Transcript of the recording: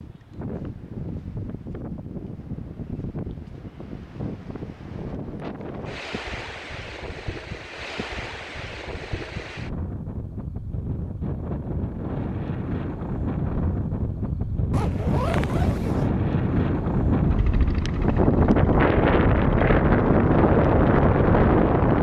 (no speech)